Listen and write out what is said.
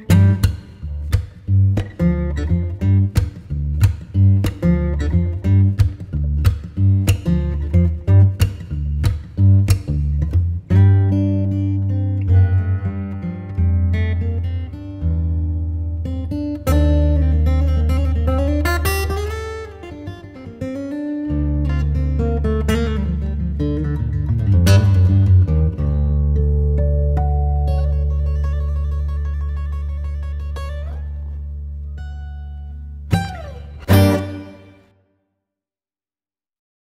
(no speech)